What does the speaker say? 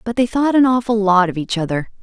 but they thought an awful lot of each other.